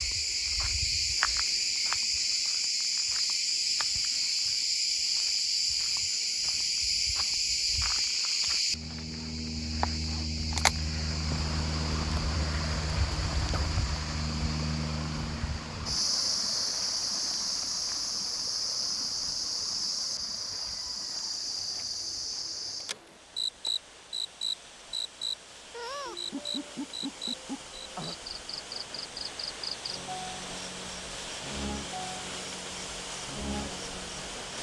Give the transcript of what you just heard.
(no speech)